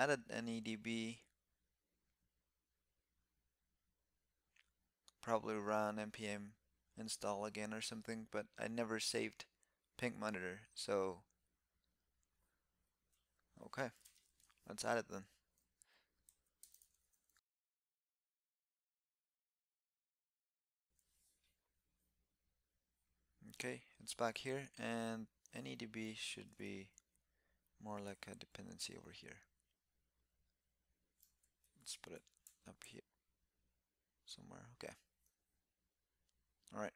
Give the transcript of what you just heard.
added NEDB, probably run npm install again or something, but I never saved pink monitor, so okay, let's add it then. Okay, it's back here, and NEDB should be more like a dependency over here. Let's put it up here somewhere. Okay. All right.